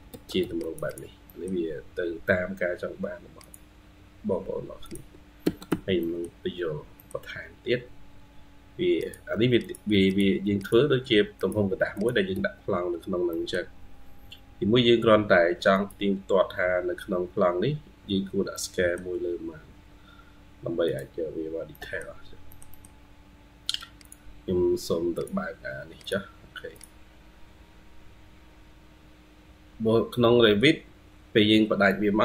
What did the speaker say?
chia tầm rộng bạn này lấy vì từ tam ca trong bàn bỏ nó mình bây giờ có thang tiết vì ở đây vì những thứ đối chia tầm hông của ta mỗi đại dân đặt lòng được nông nâng chân thì mỗi dân còn tại trong tiền toạt hà được nông lòng đấy dân cũng đã scale mỗi lần mà làm bây giờ chờ về vào detail nhưng xong tự bài cả này chắc ok bộ nông Revit về dân và đại vì